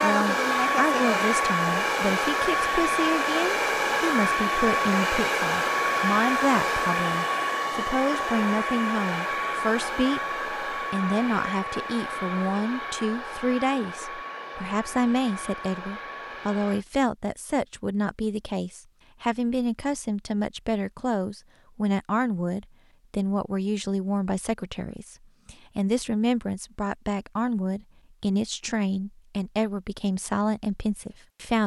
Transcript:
I will this time, but if he kicks pussy again, he must be put in the pitfall. Mind that, Pablo. Suppose bring nothing home, first beat, and then not have to eat for 1, 2, 3 days. Perhaps I may, said Edward, although he felt that such would not be the case, having been accustomed to much better clothes when at Arnwood than what were usually worn by secretaries. And this remembrance brought back Arnwood in its train, and Edward became silent and pensive. He found